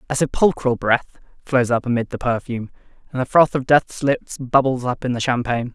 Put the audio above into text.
A sepulchral breath flows up amid the perfume, and the froth of death's lips bubbles up in the champagne.